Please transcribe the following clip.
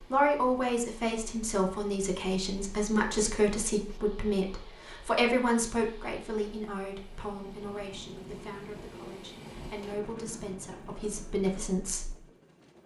Laurie always effaced himself on these occasions as much as courtesy would permit, for everyone spoke gratefully in ode, poem and oration of the founder of the college and noble dispenser of his beneficence.